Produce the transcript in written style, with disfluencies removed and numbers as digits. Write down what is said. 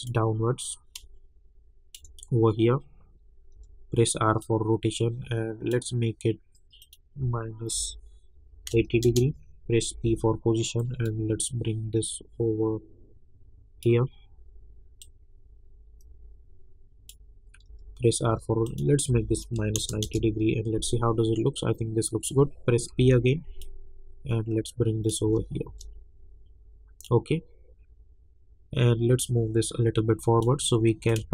downwards over here. Press R for rotation and let's make it minus 80 degree. Press P for position and let's bring this over here. Press R for, let's make this minus 90 degree and let's see how does it looks. I think this looks good. Press P again and let's bring this over here. Okay, and let's move this a little bit forward so we can